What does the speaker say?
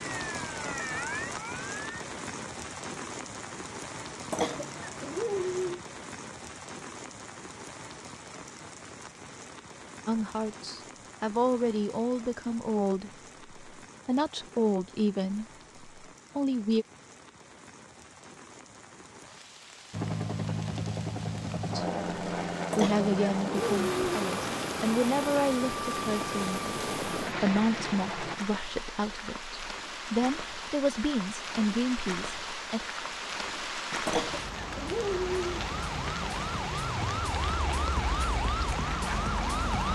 Young hearts have already all become old, and not old even, only weak. We have again become callous, and whenever I lift the curtain, the night moth rushes out of it. Then there was beans and green peas, and